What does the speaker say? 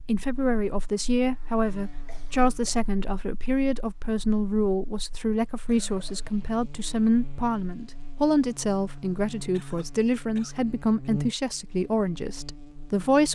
In February of this year, however, Charles II, after a period of personal rule, was through lack of resources compelled to summon Parliament. Holland itself, in gratitude for its deliverance, had become enthusiastically Orangist. The voice